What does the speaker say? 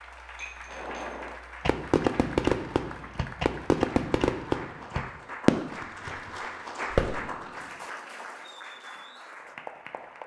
(no speech)